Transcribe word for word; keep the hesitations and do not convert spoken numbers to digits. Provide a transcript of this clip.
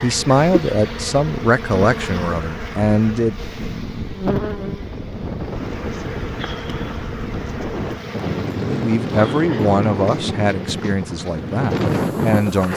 He smiled at some recollection or other, and it... We've, every one of us had experiences like that, and on